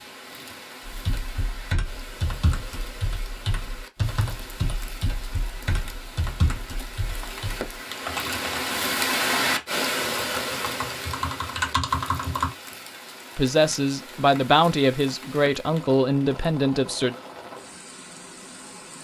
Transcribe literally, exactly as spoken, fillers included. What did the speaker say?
Possesses, by the bounty of his great uncle, independent of Sir